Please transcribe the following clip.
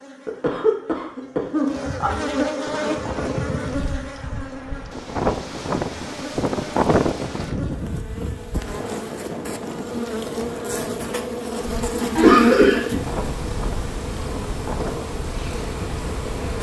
(no speech)